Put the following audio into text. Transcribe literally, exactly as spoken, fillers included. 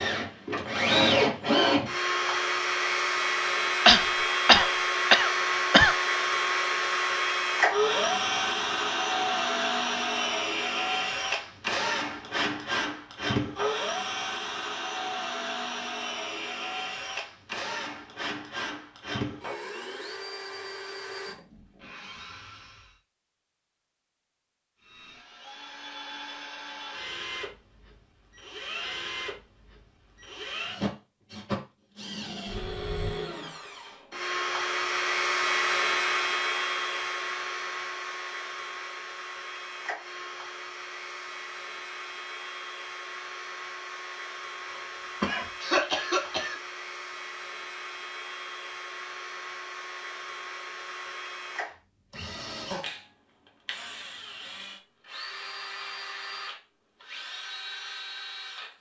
(no speech)